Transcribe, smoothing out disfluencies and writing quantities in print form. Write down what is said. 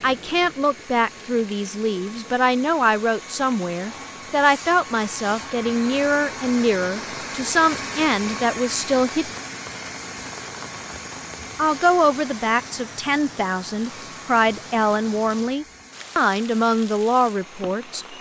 I can't look back through these leaves, but I know I wrote somewhere that I felt myself getting nearer and nearer to some end that was still hidden. I'll go over the backs of 10,000, cried Ellen warmly. Find among the law reports